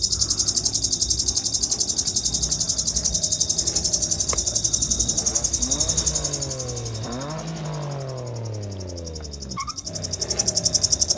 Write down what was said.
(no speech)